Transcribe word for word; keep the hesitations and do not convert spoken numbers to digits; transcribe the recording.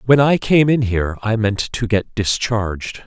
When I came in here, I meant to get discharged.